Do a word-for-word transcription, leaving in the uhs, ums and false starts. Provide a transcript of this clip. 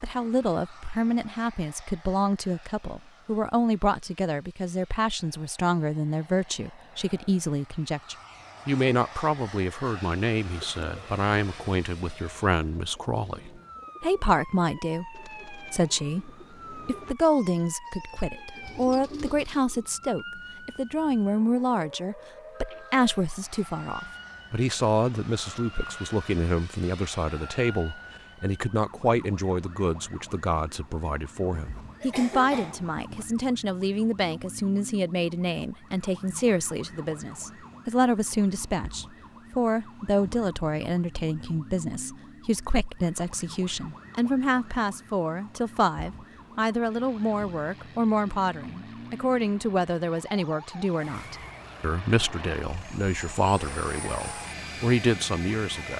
but how little of permanent happiness could belong to a couple who were only brought together because their passions were stronger than their virtue, she could easily conjecture. "You may not probably have heard my name," he said, "but I am acquainted with your friend, Miss Crawley." "A Park might do," said she, "if the Goldings could quit it, or the great house at Stoke, if the drawing-room were larger, but Ashworth is too far off." But he saw that Missus Lupex was looking at him from the other side of the table, and he could not quite enjoy the goods which the gods had provided for him. He confided to Mike his intention of leaving the bank as soon as he had made a name, and taking seriously to the business. His letter was soon dispatched, for, though dilatory in undertaking business, he was quick in its execution, and from half-past four till five, either a little more work or more pottering, according to whether there was any work to do or not. "Mister Dale knows your father very well, or he did some years ago.